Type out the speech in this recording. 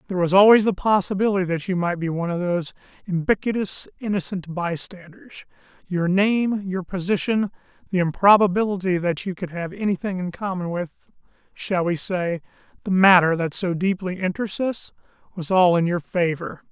There was always the possibility that you might be one of those ubiquitous innocent bystanders. Your name, your position, the improbability that you could have anything in common with, shall we say, the matter that so deeply interests us, was all in your favor.